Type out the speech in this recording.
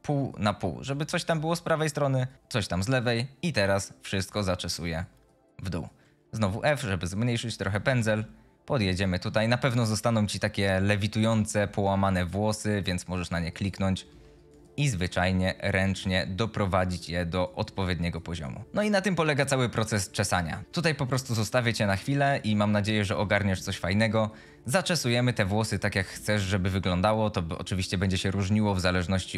pół na pół, żeby coś tam było z prawej strony, coś tam z lewej i teraz wszystko zaczesuję w dół. Znowu F, żeby zmniejszyć trochę pędzel. Podjedziemy tutaj. Na pewno zostaną ci takie lewitujące, połamane włosy, więc możesz na nie kliknąć i zwyczajnie, ręcznie doprowadzić je do odpowiedniego poziomu. No i na tym polega cały proces czesania. Tutaj po prostu zostawię cię na chwilę i mam nadzieję, że ogarniesz coś fajnego. Zaczesujemy te włosy tak jak chcesz, żeby wyglądało. To oczywiście będzie się różniło w zależności